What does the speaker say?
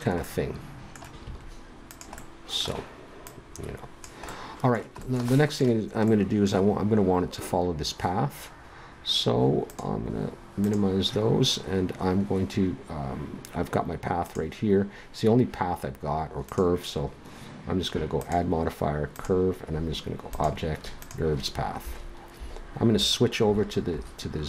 kind of thing. So, you know. All right, now the next thing I'm going to do is I'm going to want it to follow this path. So I'm going to minimize those, and I'm going to, I've got my path right here. It's the only path I've got, or curve, so I'm just going to go add modifier, curve, and I'm just going to go object, NURBS path. I'm going to switch over to the